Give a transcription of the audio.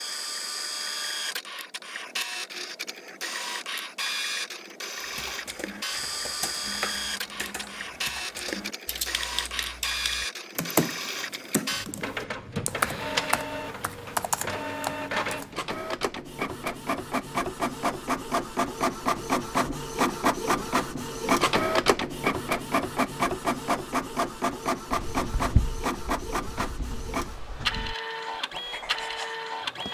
(no speech)